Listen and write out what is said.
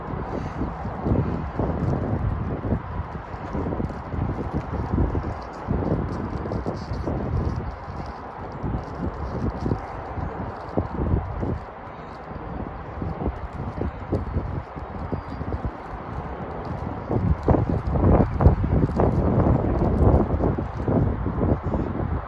(no speech)